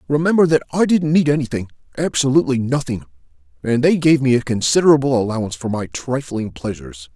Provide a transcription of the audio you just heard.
Remember that I didn't need anything, absolutely nothing, and they gave me a considerable allowance for my trifling pleasures.